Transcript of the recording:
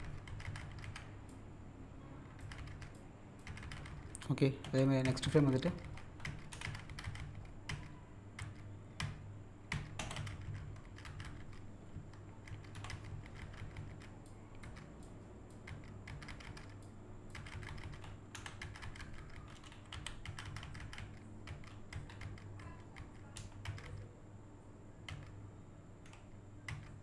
okay, அதே மாதிரி next frame வந்துட்டு